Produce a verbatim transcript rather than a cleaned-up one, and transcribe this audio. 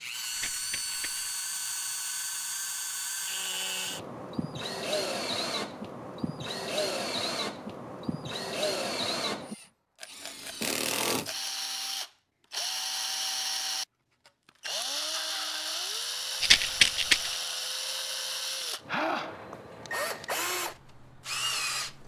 (no speech)